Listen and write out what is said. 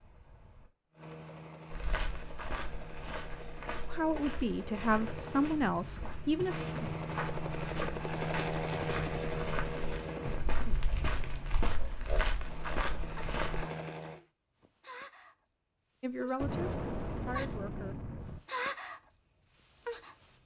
How it would be to have someone else, even a... of your relatives? Hard worker.